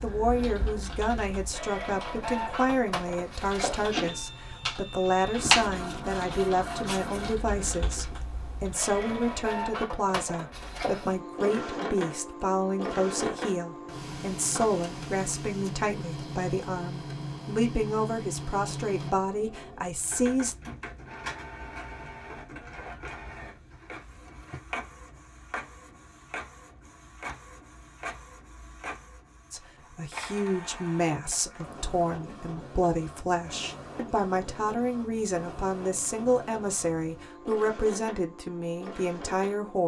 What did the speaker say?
The warrior whose gun I had struck up looked inquiringly at Aristarchus, but the latter signed that I be left to my own devices, and so we returned to the plaza, with my great beast following close at heel, and Solon grasping me tightly by the arm. Leaping over his prostrate body, I seized a huge mass of torn and bloody flesh. By my tottering reason upon this single emissary who represented to me the entire horde.